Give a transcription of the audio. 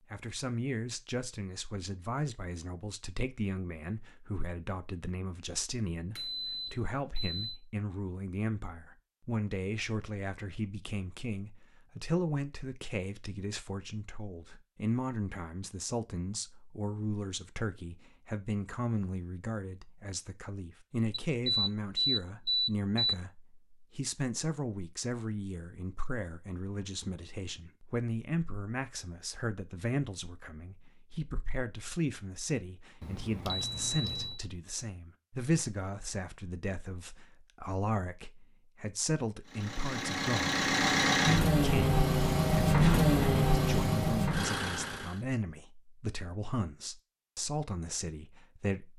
After some years, Justinus was advised by his nobles to take the young man, who had adopted the name of Justinian, to help him in ruling the empire. One day, shortly after he became king, Attila went to the cave to get his fortune told. In modern times, the sultans, or rulers of Turkey, have been commonly regarded as the caliph. In a cave on Mount Hira, near Mecca, he spent several weeks every year in prayer and religious meditation. When the Emperor Maximus heard that the Vandals were coming, he prepared to flee from the city, and he advised the Senate to do the same. The Visigoths, after the death of Alaric, had settled in parts of Gaul, and the king had prepared to join the Romans against the common enemy, the terrible Huns. Assault on the city that